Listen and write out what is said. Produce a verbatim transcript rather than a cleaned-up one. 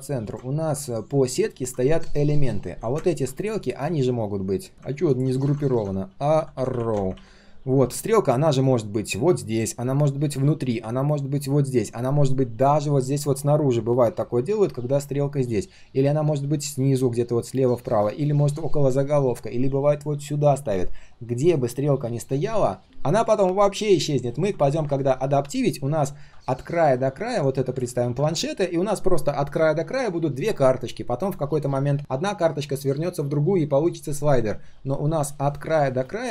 центру у нас по сетке стоят элементы. А вот эти стрелки, они же могут быть. А что не сгруппировано? А row. Вот, стрелка, она же может быть вот здесь, она может быть внутри, она может быть вот здесь, она может быть даже вот здесь вот снаружи. Бывает такое делают, когда стрелка здесь. Или она может быть снизу, где-то вот слева вправо, или может около заголовка, или бывает вот сюда ставит. Где бы стрелка ни стояла, она потом вообще исчезнет. Мы пойдем, когда адаптивить, у нас от края до края, вот это представим планшеты, и у нас просто от края до края будут две карточки. Потом в какой-то момент одна карточка свернется в другую и получится слайдер. Но у нас от края до края